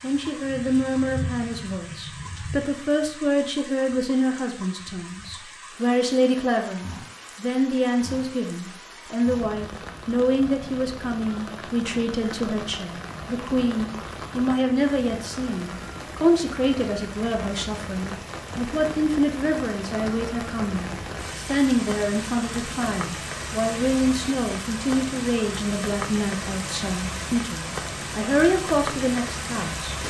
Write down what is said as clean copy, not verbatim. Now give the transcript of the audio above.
Then she heard the murmur of Harry's voice, but the first word she heard was in her husband's tones. "Where is Lady Clavering?" Then the answer was given, and the wife, knowing that he was coming, retreated to her chair. The Queen, whom I have never yet seen, consecrated as it were by suffering, with what infinite reverence I await her coming, standing there in front of the fire, while rain and snow continue to rage in the black night outside. I hurry across to the next house,